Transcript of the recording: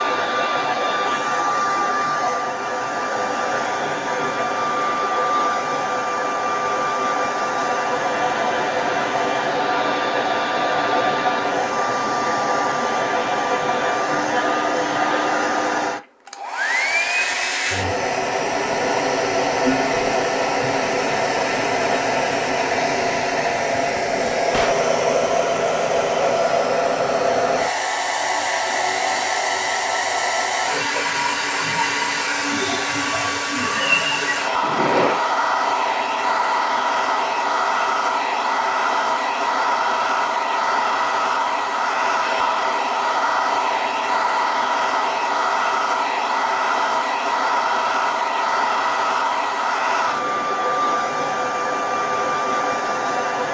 (no speech)